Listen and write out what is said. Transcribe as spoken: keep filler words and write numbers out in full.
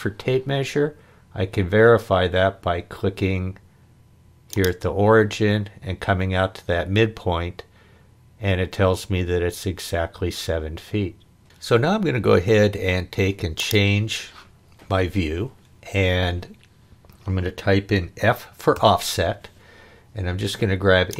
for tape measure, I can verify that by clicking here at the origin and coming out to that midpoint, and it tells me that it's exactly seven feet. So now I'm going to go ahead and take and change my view, and I'm going to type in F for offset, and I'm just going to grab